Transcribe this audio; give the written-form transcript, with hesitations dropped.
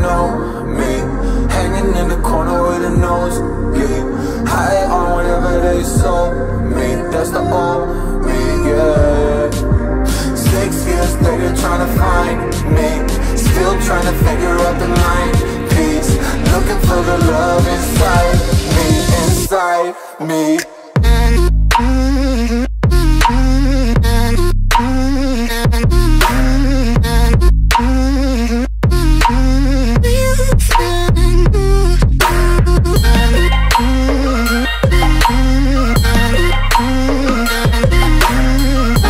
Know me, hanging in the corner with a nose deep, high on whatever they sold me. That's the old me, yeah. 6 years later trying to find me, still trying to figure out the line piece, looking for the love inside me.